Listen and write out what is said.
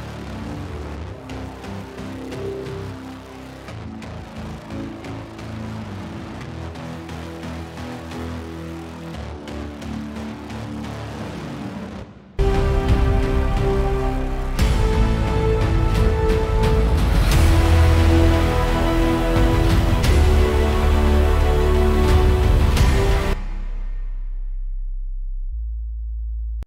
(no speech)